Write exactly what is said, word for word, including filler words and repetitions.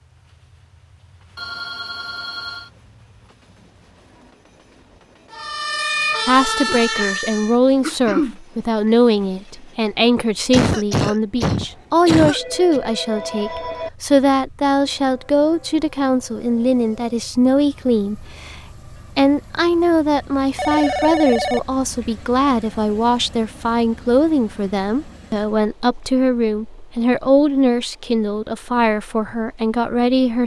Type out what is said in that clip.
Past the breakers and rolling surf without knowing it, and anchored safely on the beach. All yours too I shall take, so that thou shalt go to the council in linen that is snowy clean. And I know that my five brothers will also be glad if I wash their fine clothing for them. I went up to her room, and her old nurse kindled a fire for her and got ready her